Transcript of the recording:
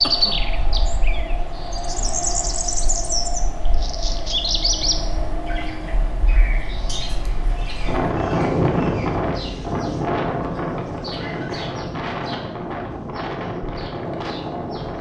(no speech)